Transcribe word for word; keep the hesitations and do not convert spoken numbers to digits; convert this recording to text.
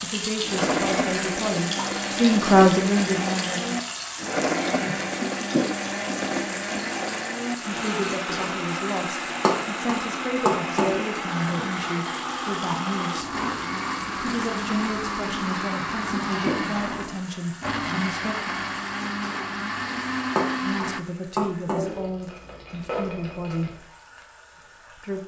Investigation caused by the pollen. Steam clouds emerging on Earth. Concluded that the battle was lost, and sent his favourite officer to the Commander-in-Chief with that news. It is a general expression of one of concentrated quiet attention, and respect used to the fatigue of his bald and feeble body.